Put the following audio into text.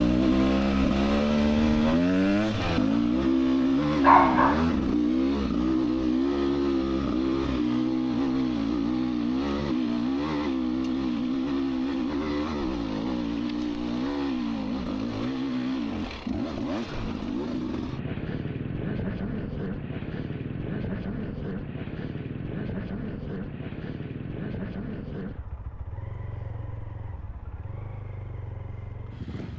(no speech)